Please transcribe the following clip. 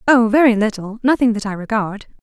Oh, very little, nothing that I regard.